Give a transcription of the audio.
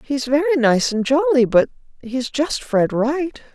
He's very nice and jolly, but he's just Fred Wright.